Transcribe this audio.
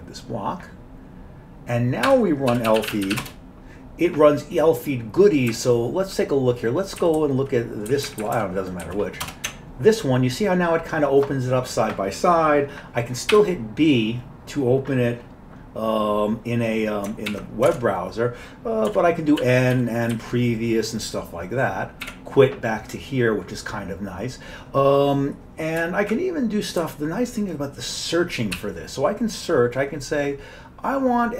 this block. And now we run lfeed. It runs lfeed goodies. So let's take a look here. Let's go and look at this block. It doesn't matter which. This one, you see how now it kind of opens it up side by side. I can still hit B to open it in the web browser, but I can do N and previous and stuff like that. Quit back to here, which is kind of nice. And I can even do stuff. The nice thing about the searching for this, so I can search. I can say I want